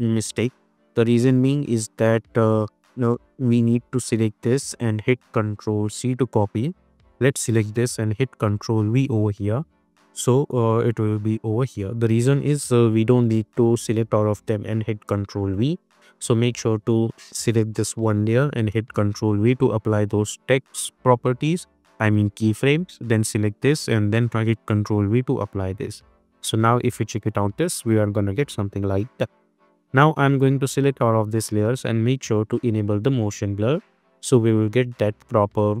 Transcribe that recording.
mistake. The reason being is that we need to select this and hit Ctrl+C to copy. Let's select this and hit Ctrl+V over here. So it will be over here. The reason is we don't need to select all of them and hit Ctrl+V. So make sure to select this one layer and hit Ctrl+V to apply those text properties, keyframes. Then select this and then hit Ctrl+V to apply this. So now if we check it out this, we are gonna get something like that. Now I'm going to select all of these layers and make sure to enable the motion blur. So we will get that proper